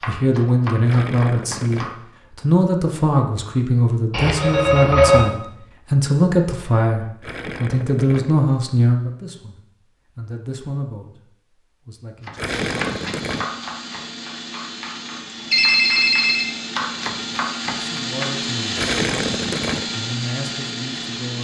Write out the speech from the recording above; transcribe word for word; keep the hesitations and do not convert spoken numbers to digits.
to hear the wind getting up loud at sea, to know that the fog was creeping over the desolate flat outside, and to look at the fire and think that there was no house near but this one, and that this one abode was like a